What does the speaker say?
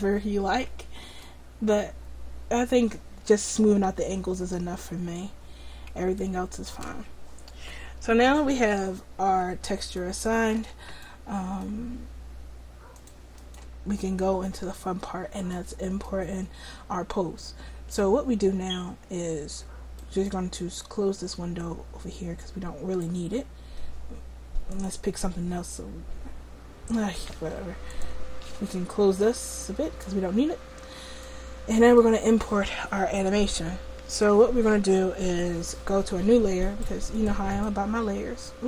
he like, but I think just smoothing out the angles is enough for me. Everything else is fine. So now that we have our texture assigned, we can go into the fun part, and that's importing our post. So what we do now is just going to close this window over here because we don't really need it. Let's pick something else. So whatever. We can close this a bit because we don't need it. And then we're going to import our animation. So what we're going to do is go to a new layer, because you know how I am about my layers.